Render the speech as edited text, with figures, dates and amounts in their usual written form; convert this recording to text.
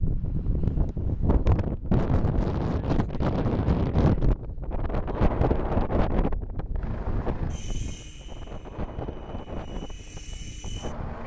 (no speech)